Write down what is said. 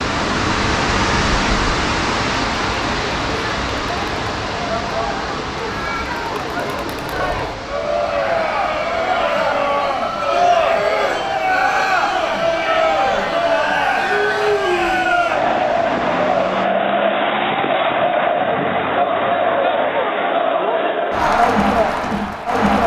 (no speech)